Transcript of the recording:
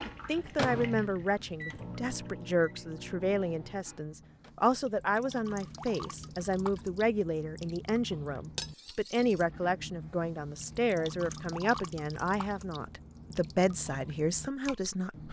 think that I remember retching with desperate jerks of the travailing intestines, also that I was on my face as I moved the regulator in the engine room, but any recollection of going down the stairs or of coming up again I have not. The bedside here somehow does not